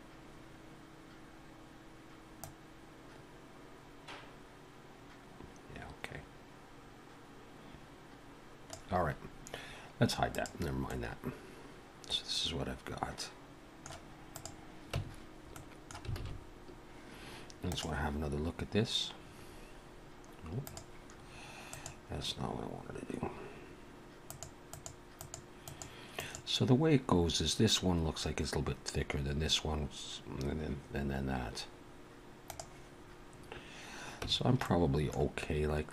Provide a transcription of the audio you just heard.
Yeah, okay. All right. Let's hide that. Never mind that. So this is what I've got. I just want to have another look at this. Nope. That's not what I wanted to do. So the way it goes is this one looks like it's a little bit thicker than this one, and then that. So I'm probably okay like